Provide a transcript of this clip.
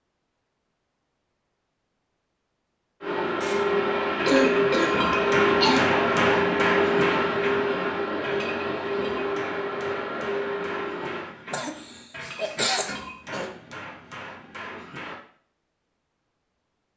(no speech)